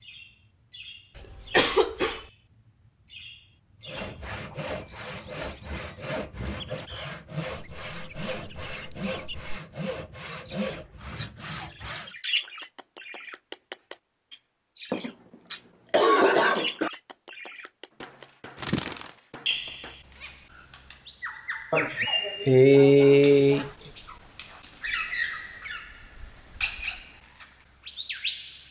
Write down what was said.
Hey,